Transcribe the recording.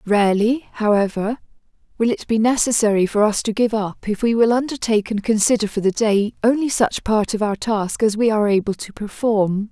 Rarely, however, will it be necessary for us to give up if we will undertake and consider for the day only such part of our task as we are able to perform.